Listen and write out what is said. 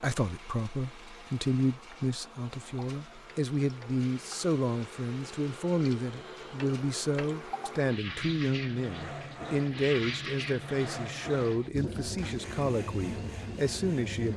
I thought it proper, continued Miss Altifiorla, as we had been so long friends, to inform you that it will be so. Standing two young men, engaged as their faces showed in facetious colloquy, as soon as she had